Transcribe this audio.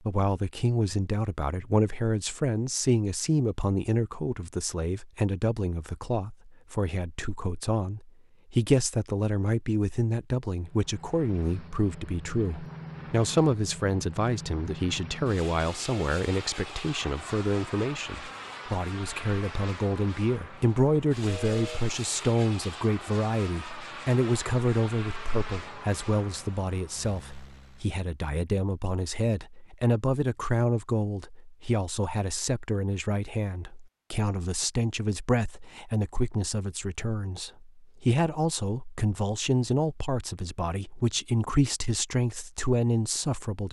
But while the king was in doubt about it, one of Herod's friends, seeing a seam upon the inner coat of the slave, and a doubling of the cloth, for he had 2 coats on, he guessed that the letter might be within that doubling, which accordingly proved to be true. Now some of his friends advised him that he should tarry a while somewhere in expectation of further information. The body was carried upon a golden bier, embroidered with very precious stones of great variety, and it was covered over with purple, as well as the body itself. He had a diadem upon his head, and above it a crown of gold. He also had a scepter in his right hand, on account of the stench of his breath and the quickness of its returns. He had also convulsions in all parts of his body, which increased his strength to an insufferable